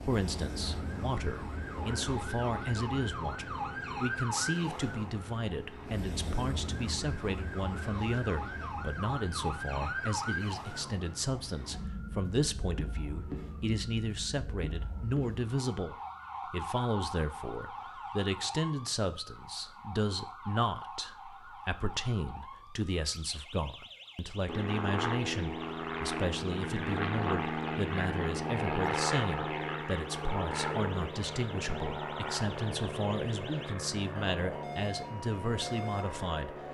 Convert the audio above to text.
For instance, water, insofar as it is water, we conceive to be divided and its parts to be separated one from the other, but not insofar as it is extended substance. From this point of view, it is neither separated nor divisible. It follows, therefore, that extended substance does not appertain to the essence of God, intellect, and the imagination, especially if it be remembered that matter is everywhere the same, that its parts are not distinguishable, except insofar as we conceive matter as diversely modified,